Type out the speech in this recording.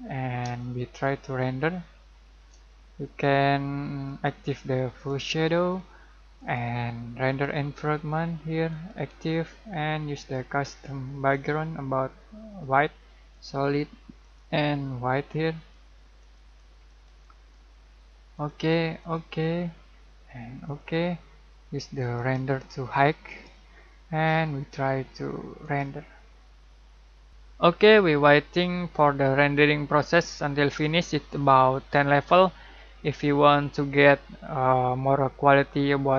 and we try to render. You can active the full shadow and render environment here active, and use the custom background about white, solid and white here. Okay, and okay. Use the render to hide, and we try to render. Okay, we're waiting for the rendering process until finish. It's about 10 level. If you want to get more quality about